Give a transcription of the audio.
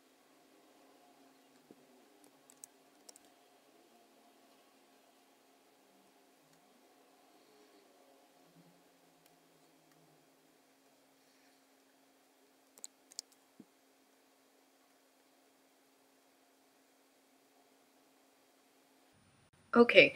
Okay,